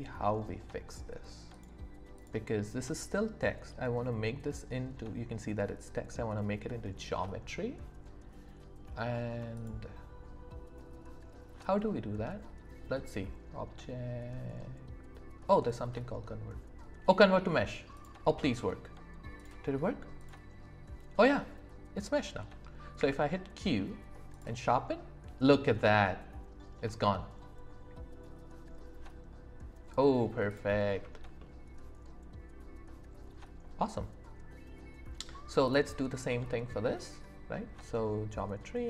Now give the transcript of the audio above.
how we fix this, because this is still text. I want to make this into, you can see that it's text. I want to make it into geometry. And how do we do that? Let's see. Object. Oh, there's something called convert. Oh, convert to mesh. Oh, please work. Did it work? Oh yeah, it's mesh now. So if I hit Q and sharpen, look at that. It's gone. Oh, perfect. Awesome. So let's do the same thing for this, right? So geometry.